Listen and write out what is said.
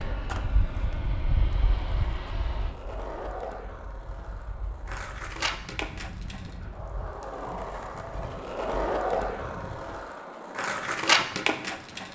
(no speech)